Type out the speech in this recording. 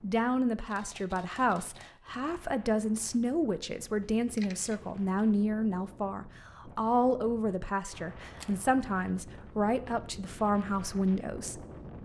Down in the pasture by the house, 6 snow witches were dancing in a circle, now near, now far, all over the pasture, and sometimes right up to the farmhouse windows.